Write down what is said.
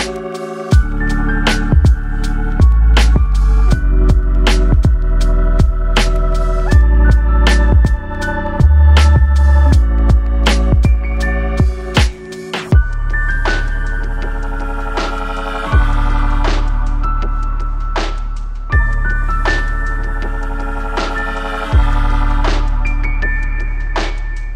(no speech)